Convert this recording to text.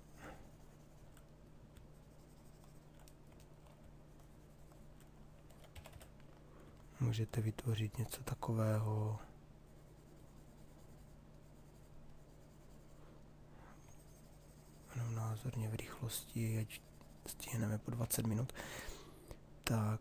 Můžete vytvořit něco takového. Jenom názorně v rychlosti, ať stihneme po 20 minut. Tak